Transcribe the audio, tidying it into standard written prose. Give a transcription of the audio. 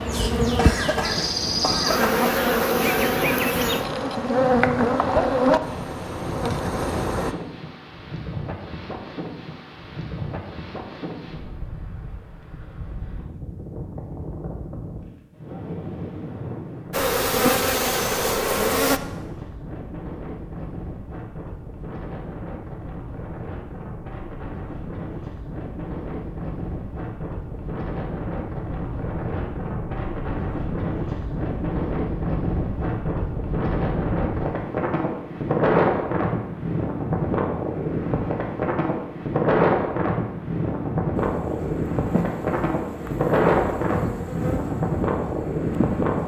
(no speech)